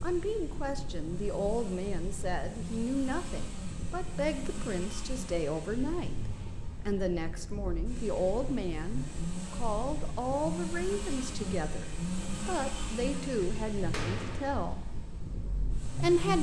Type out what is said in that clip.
On being questioned, the old man said he knew nothing, but begged the prince to stay overnight. And the next morning the old man called all the ravens together, but they too had nothing to tell, and had